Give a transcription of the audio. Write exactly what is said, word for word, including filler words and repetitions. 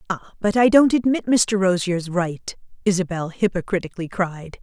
"Ah, but I don't admit Mister Rozier's right," Isabel hypocritically cried.